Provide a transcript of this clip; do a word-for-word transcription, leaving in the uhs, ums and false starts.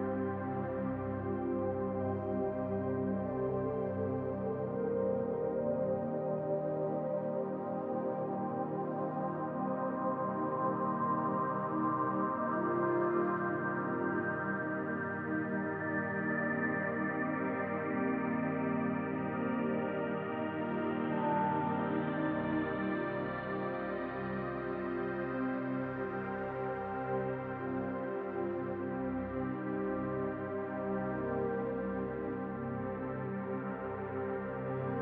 (no speech)